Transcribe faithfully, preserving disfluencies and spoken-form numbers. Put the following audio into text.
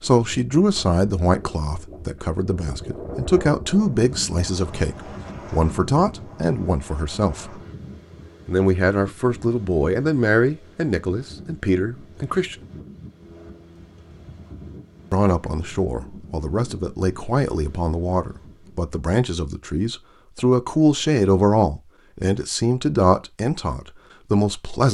So she drew aside the white cloth that covered the basket and took out two big slices of cake, one for Tot and one for herself. And then we had our first little boy, and then Mary and Nicholas and Peter and Christian. Drawn up on the shore, while the rest of it lay quietly upon the water, but the branches of the trees threw a cool shade over all, and it seemed to Dot and Tot the most pleasant